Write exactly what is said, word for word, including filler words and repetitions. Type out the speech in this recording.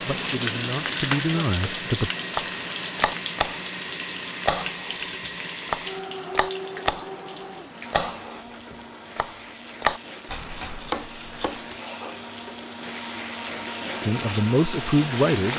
But it is not to be denied that the of the most approved writers